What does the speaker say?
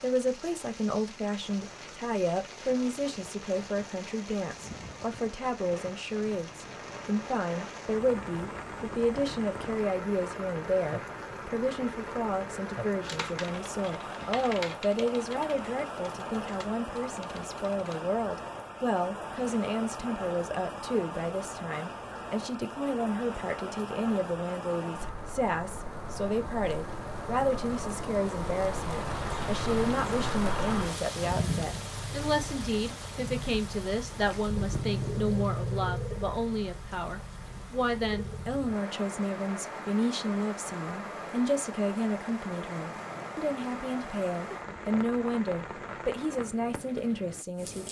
It was a place like an old-fashioned tie-up for musicians to play for a country dance, or for tableaux and charades. In fine, there would be, with the addition of carry ideas here and there, provision for frolics and diversions of any sort. Oh, but it is rather dreadful to think how one person can spoil the world. Well, Cousin Anne's temper was up, too, by this time, and she declined on her part to take any of the landlady's sass, so they parted, rather to Mrs. Carey's embarrassment, as she did not wish to make enemies at the outset. Unless, indeed, if it came to this, that one must think no more of love, but only of power. Why then, Eleanor chose Nevin's Venetian love song, and Jessica again accompanied her. And unhappy and pale, and no wonder, but he's as nice and interesting as he